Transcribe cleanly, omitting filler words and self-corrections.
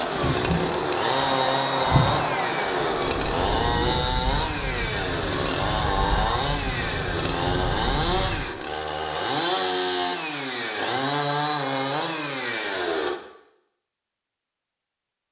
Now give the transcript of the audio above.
(no speech)